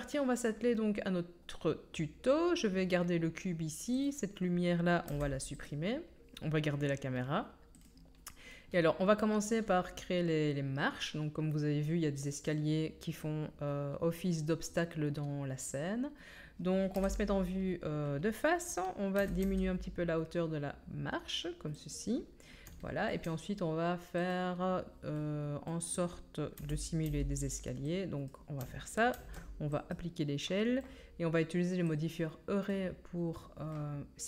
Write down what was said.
On va s'atteler donc à notre tuto. Je vais garder le cube ici. Cette lumière-là, on va la supprimer. On va garder la caméra. Et alors, on va commencer par créer les marches. Donc, comme vous avez vu, il y a des escaliers qui font office d'obstacle dans la scène. Donc, on va se mettre en vue de face. On va diminuer un petit peu la hauteur de la marche, comme ceci. Voilà, et puis ensuite, on va faire en sorte de simuler des escaliers. Donc, on va faire ça. On va appliquer l'échelle et on va utiliser le modifieur Array pour